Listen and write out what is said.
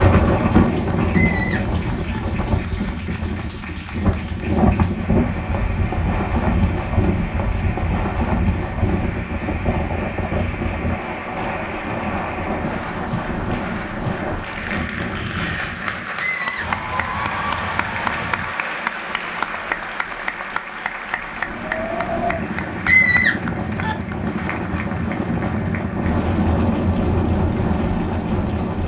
(no speech)